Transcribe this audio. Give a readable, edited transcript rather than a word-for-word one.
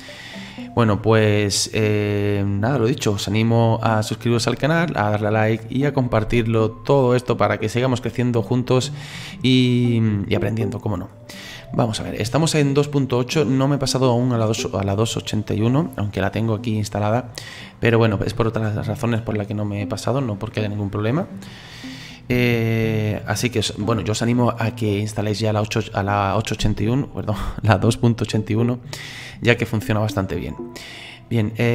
Bueno, pues nada, lo dicho, os animo a suscribiros al canal, a darle a like y a compartirlo todo esto para que sigamos creciendo juntos y aprendiendo, cómo no. Vamos a ver, estamos en 2.8, no me he pasado aún a la 2.81, aunque la tengo aquí instalada, pero bueno, es por otras razones por las que no me he pasado, no porque haya ningún problema. Así que, bueno, yo os animo a que instaléis ya la 8.81, perdón, la 2.81, ya que funciona bastante bien. Bien,